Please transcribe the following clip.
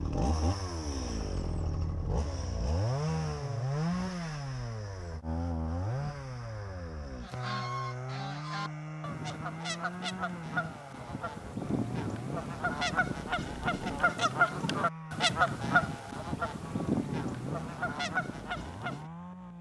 (no speech)